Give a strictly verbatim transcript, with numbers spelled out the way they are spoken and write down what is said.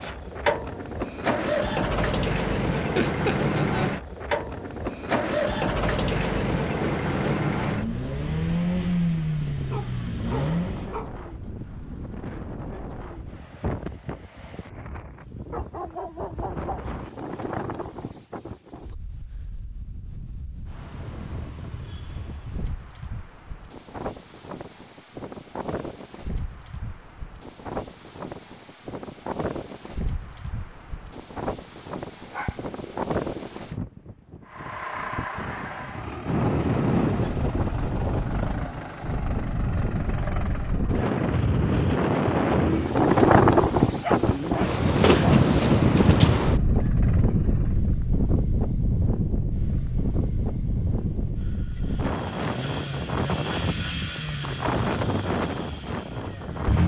(no speech)